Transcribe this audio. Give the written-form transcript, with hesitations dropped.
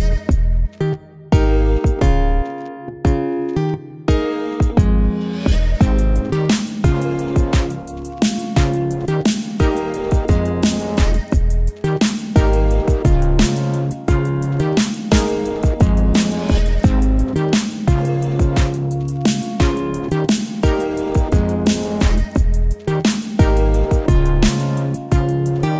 (no speech)